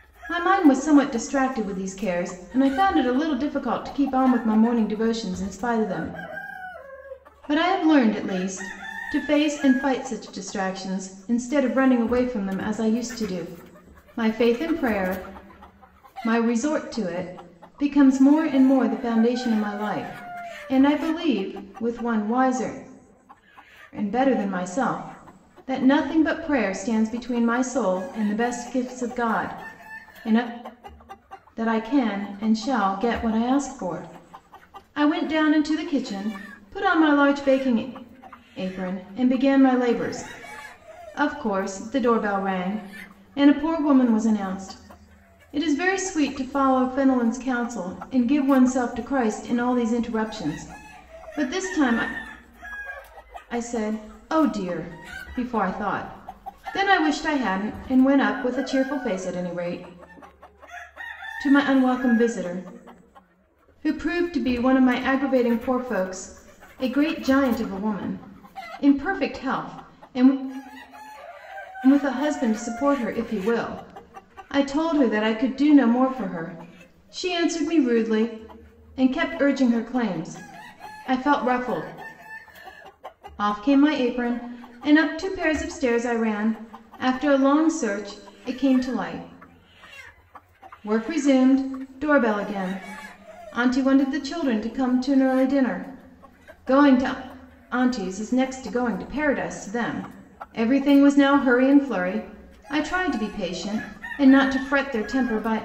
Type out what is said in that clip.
My mind was somewhat distracted with these cares, and I found it a little difficult to keep on with my morning devotions in spite of them. But I have learned, at least, to face and fight such distractions instead of running away from them as I used to do. My faith in prayer, my resort to it, becomes more and more the foundation of my life, and I believe, with one wiser and better than myself, that nothing but prayer stands between my soul and the best gifts of God, and that I can and shall get what I ask for. I went down into the kitchen, put on my large baking apron, and began my labors. Of course, the doorbell rang, and a poor woman was announced. It is very sweet to follow Fenelon's counsel and give oneself to Christ in all these interruptions. But this time I said, "Oh dear," before I thought. Then I wished I hadn't, and went up, with a cheerful face at any rate, to my unwelcome visitor, who proved to be one of my aggravating poor folks, a great giant of a woman, in perfect health, and with a husband to support her if he will. I told her that I could do no more for her. She answered me rudely, and kept urging her claims. I felt ruffled. Off came my apron, and up 2 pairs of stairs I ran. After a long search, it came to light. Work resumed, doorbell again. Auntie wanted the children to come to an early dinner. Going to Auntie's is next to going to paradise to them. Everything was now hurry and flurry. I tried to be patient, and not to fret their temper by